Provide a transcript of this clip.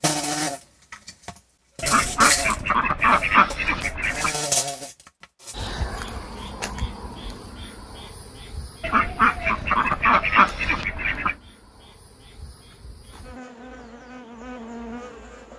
(no speech)